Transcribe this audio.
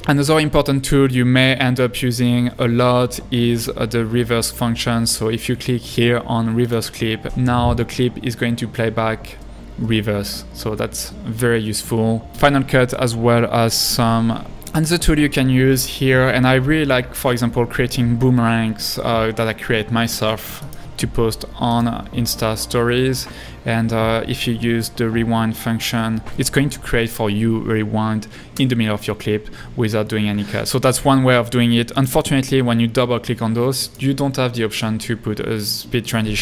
Another important tool you may end up using a lot is the reverse function. So if you click here on reverse clip, now the clip is going to play back reverse. So that's very useful. Final Cut as well as some another tool you can use here. And I really like, for example, creating boomerangs that I create myself to post on Insta stories. And if you use the rewind function, it's going to create for you a rewind in the middle of your clip without doing any cut. So that's one way of doing it. Unfortunately, when you double click on those, you don't have the option to put a speed transition